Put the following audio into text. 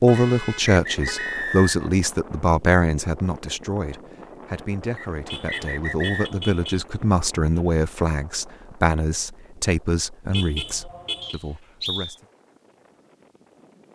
All the little churches, those at least that the barbarians had not destroyed, had been decorated that day with all that the villagers could muster in the way of flags, banners, tapers and wreaths. The rest